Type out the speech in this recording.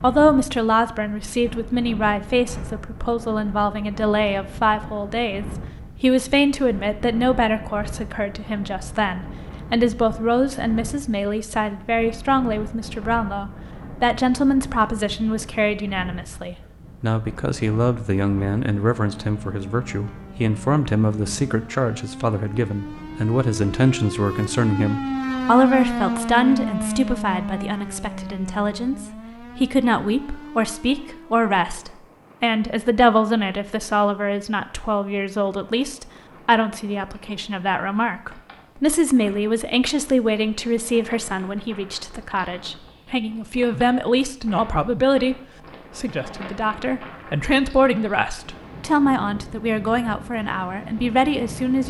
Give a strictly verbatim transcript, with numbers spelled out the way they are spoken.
Although Mister Losberne received with many wry faces a proposal involving a delay of five whole days, he was fain to admit that no better course occurred to him just then, and as both Rose and Missus Maylie sided very strongly with Mister Brownlow, that gentleman's proposition was carried unanimously. Now, because he loved the young man and reverenced him for his virtue, he informed him of the secret charge his father had given, and what his intentions were concerning him. Oliver felt stunned and stupefied by the unexpected intelligence. He could not weep, or speak, or rest. And, as the devil's in it if this Oliver is not twelve years old at least, I don't see the application of that remark. Missus Maylie was anxiously waiting to receive her son when he reached the cottage. Hanging a few of them, at least, in all probability, suggested the doctor, and transporting the rest. Tell my aunt that we are going out for an hour, and be ready as soon as